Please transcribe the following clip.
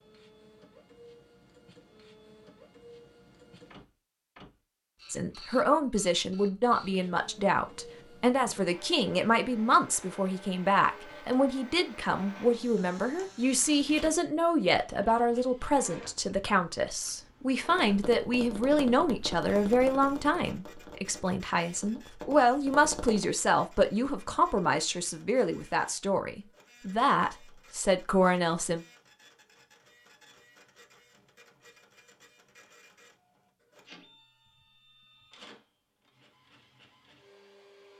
And her own position would not be in much doubt. And as for the king, it might be months before he came back. And when he did come, would he remember her? You see, he doesn't know yet about our little present to the Countess. We find that we have really known each other a very long time, explained Hyacinth. Well, you must please yourself, but you have compromised her severely with that story. That, said Coronel simply.